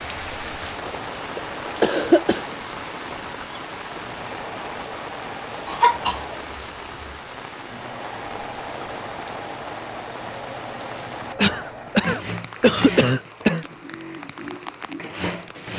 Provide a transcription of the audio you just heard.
(no speech)